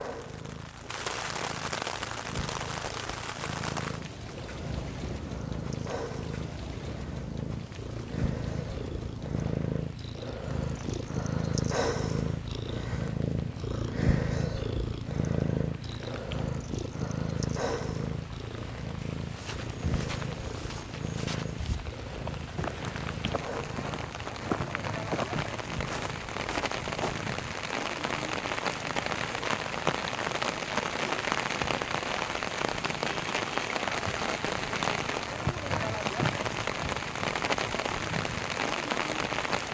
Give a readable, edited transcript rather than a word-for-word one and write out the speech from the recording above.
(no speech)